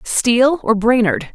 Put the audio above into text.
Steele or Brainerd?